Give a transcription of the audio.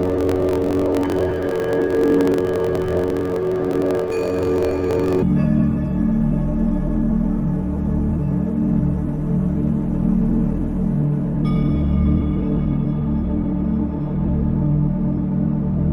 (no speech)